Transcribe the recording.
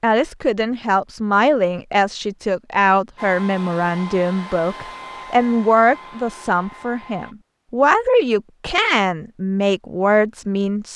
Alice couldn't help smiling as she took out her memorandum book and worked the sum for him. Whether you can make words mean